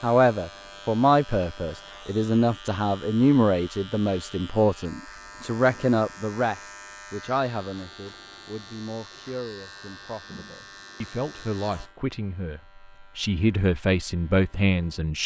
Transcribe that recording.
However, for my purpose, it is enough to have enumerated the most important. To reckon up the rest, which I have omitted, would be more curious than profitable. He felt her life quitting her. She hid her face in both hands and